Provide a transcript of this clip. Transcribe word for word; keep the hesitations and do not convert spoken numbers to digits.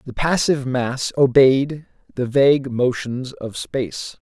The passive mass obeyed the vague motions of space.